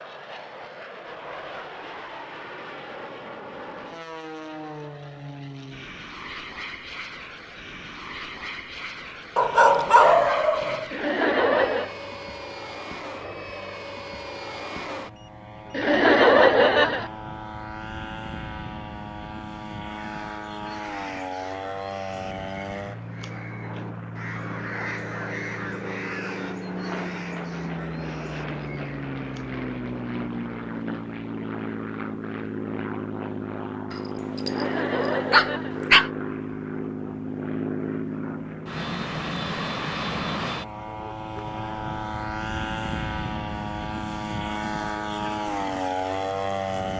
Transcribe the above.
(no speech)